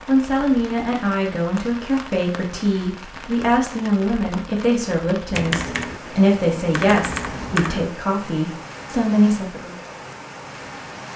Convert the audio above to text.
When Salamina and I go into a cafe for tea, we ask the young women if they serve Liptons, and if they say yes, we take coffee. So many separate